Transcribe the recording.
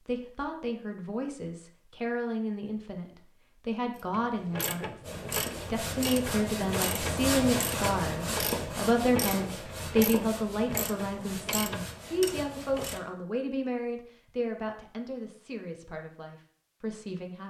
They thought they heard voices caroling in the infinite. They had God in their hearts. Destiny appeared to them like ceiling of stars. Above their heads, they beheld the light of a rising sun. These young folks are on the way to be married. They are about to enter the serious part of life, receiving happiness.